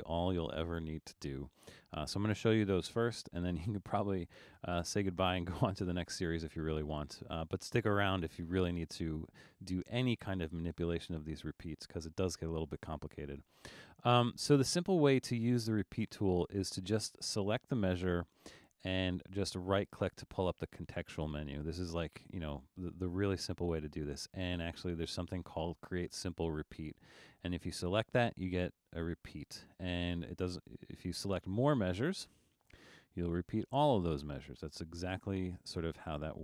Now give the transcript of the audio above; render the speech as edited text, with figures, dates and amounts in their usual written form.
fact, all you'll ever need to do. So I'm going to show you those first, and then you can probably say goodbye and go on to the next series if you really want. But stick around if you really need to do any kind of manipulation of these repeats, because it does get a little bit complicated. So the simple way to use the repeat tool is to just select the measure and just right-click to pull up the contextual menu. This is like, you know, the really simple way to do this. And actually, there's something called Create Simple Repeat. And if you select that, you get a repeat. And it does. If you select more measures, you'll repeat all of those measures. That's exactly sort of how that works.